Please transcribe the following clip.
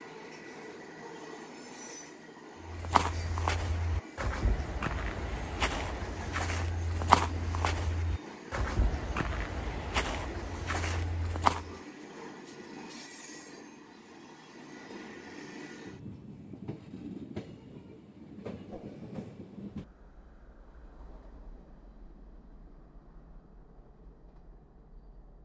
(no speech)